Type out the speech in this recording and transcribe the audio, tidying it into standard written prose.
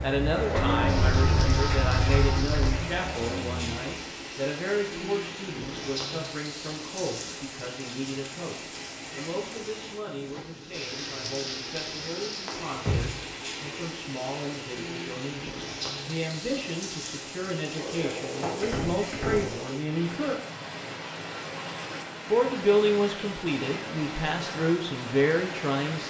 At another time, I remember that I made it known in chapel one night that a very poor student was suffering from colds because he needed a coat. And most of this money was obtained by holding festivals and concerts and from small individual donations. The ambition to secure an education is most praiseworthy and encouraged. Before the building was completed, we passed through some very trying